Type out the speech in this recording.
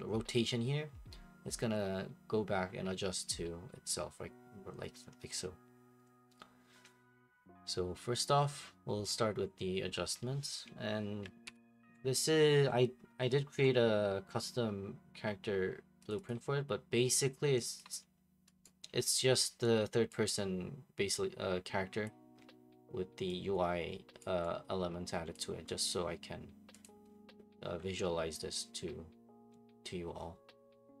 rotation here, it's gonna go back and adjust to itself, right? Like so. So first off, we'll start with the adjustments, and this is I did create a custom character blueprint for it, but basically it's just the third-person basically character with the UI elements added to it, just so I can visualize this to you all.